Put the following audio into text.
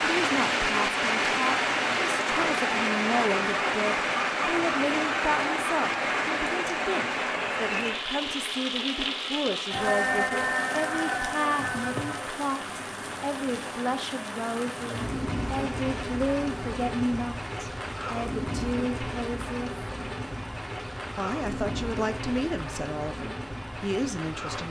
He's not past my talk. His troubles have been no end of good. They have made him about himself and begin to think that he had come to see that he'd been foolish as well as wicked. Every path had been plucked, every blush of roses, every blue forget-me-not, every dew posies. Why, I thought you would like to meet him, said Oliver. He is an interesting